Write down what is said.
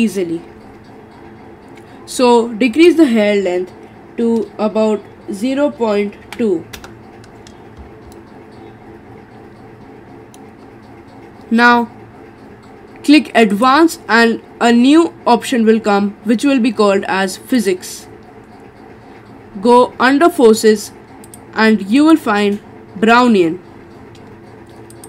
easily. So decrease the hair length to about 0.2. Now click Advanced and a new option will come which will be called as Physics. Go under Forces and you will find Brownian.